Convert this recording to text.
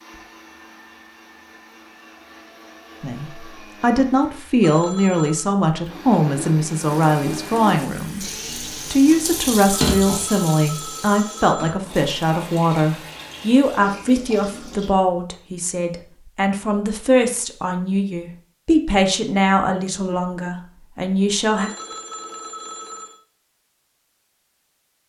I did not feel nearly so much at home as in Mrs. O'Reilly's drawing room. To use a terrestrial simile, I felt like a fish out of water. "You are Frithiof the Bold," he said, "and from the first I knew you. Be patient now a little longer, and you shall have..."